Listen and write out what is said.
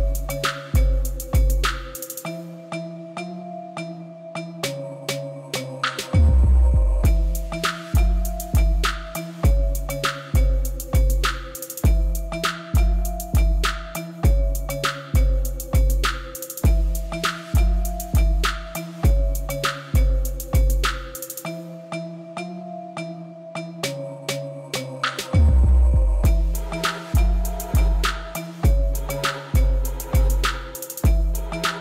(no speech)